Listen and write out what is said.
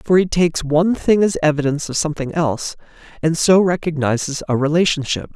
for he takes one thing as evidence of something else, and so recognizes a relationship.